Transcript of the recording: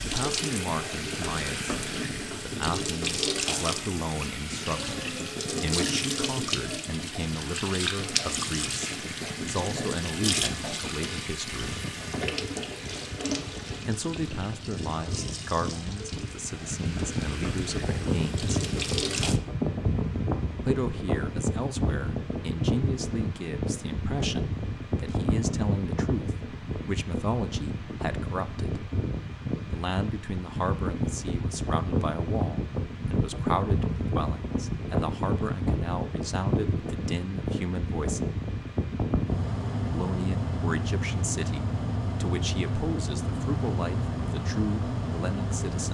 The passing mark of Timaeus, Athens was left alone in the struggle, in which she conquered and became the liberator of Greece, is also an allusion to later history. And so they passed their lives as guardians of the citizens and leaders of the Hellenes. Plato here, as elsewhere, ingeniously gives the impression that he is telling the truth, which mythology had corrupted. The land between the harbor and the sea was surrounded by a wall, and was crowded with dwellings, and the harbor and canal resounded with the din of human voices. Babylonian or Egyptian city, to which he opposes the frugal life of the true Hellenic citizen.